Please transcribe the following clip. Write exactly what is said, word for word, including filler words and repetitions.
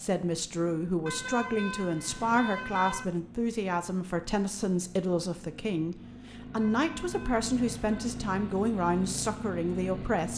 said Miss Drew, who was struggling to inspire her class with enthusiasm for Tennyson's Idylls of the King. A knight was a person who spent his time going round succouring the oppressed.